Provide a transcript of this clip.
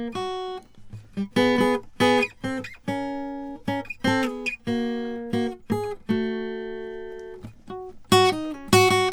(no speech)